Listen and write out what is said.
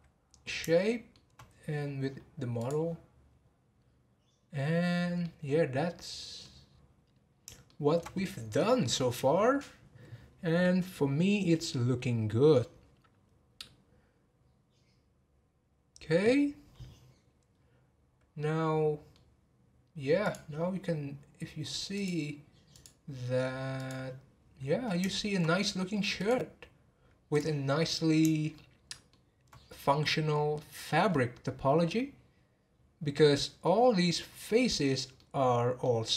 shape and with the model. And yeah, that's what we've done so far. And for me, it's looking good. Okay. Now, yeah, now we can, if you see that, yeah, you see a nice looking shirt with a nicely functional fabric topology, because all these faces are all